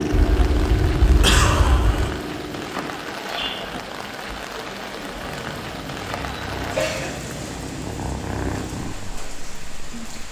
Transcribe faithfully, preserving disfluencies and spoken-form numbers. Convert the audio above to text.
(no speech)